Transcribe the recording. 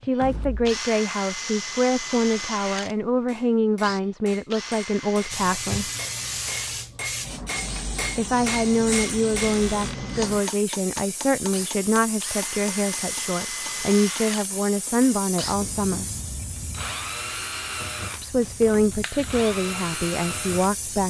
She liked the great grey house whose square corner tower and overhanging vines made it look like an old castle. If I had known that you were going back to civilization, I certainly should not have kept your hair cut short, and you should have worn a sunbonnet all summer. Was feeling particularly happy as he walked back